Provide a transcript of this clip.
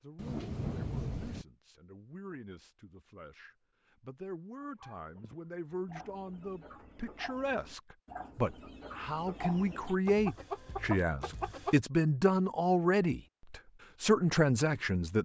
The rules, they were a nuisance and a weariness to the flesh, but there were times when they verged on the picturesque. But how can we create? She asked. It's been done already. Certain transactions that